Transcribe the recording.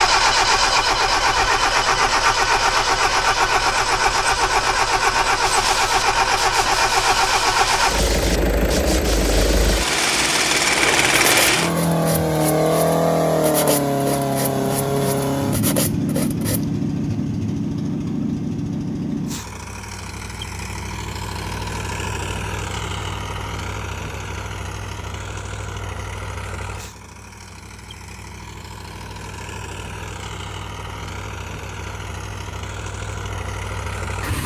(no speech)